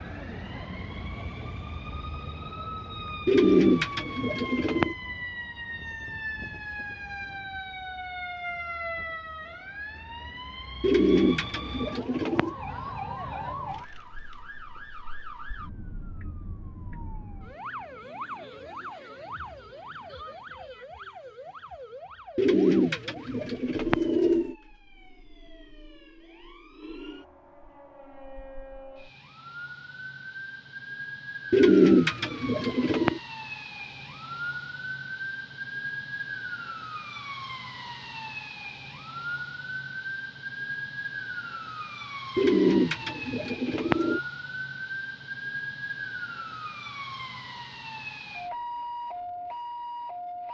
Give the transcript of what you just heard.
(no speech)